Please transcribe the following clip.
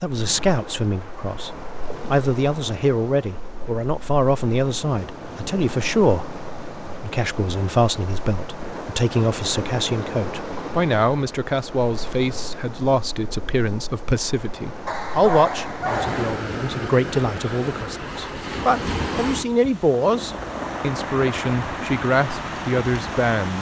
That was a scout swimming across. Either the others are here already, or are not far off on the other side. I tell you for sure. Lukashka was unfastening his belt and taking off his Circassian coat. By now, Mr. Caswell's face had lost its appearance of passivity. "I'll watch," answered the old man, to the great delight of all the Cossacks. "But have you seen any boars?" Inspiration, she grasped the other's band